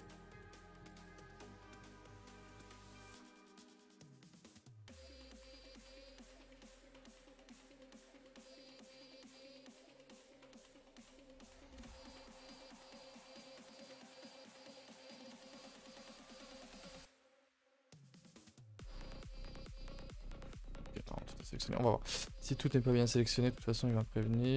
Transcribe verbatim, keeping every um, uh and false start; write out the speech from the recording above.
On va voir. Si tout n'est pas bien sélectionné, de toute façon, il va me prévenir.